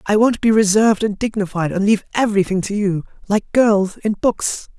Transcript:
I want to be reserved and dignified and leave everything to you, like girls in books.